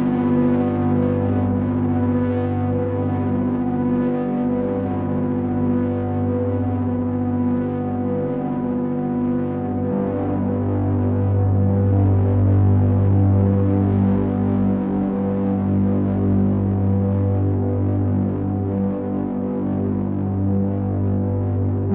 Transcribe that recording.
(no speech)